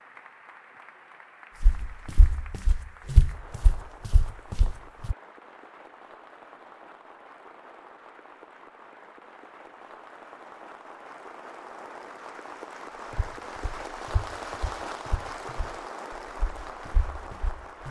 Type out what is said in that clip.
(no speech)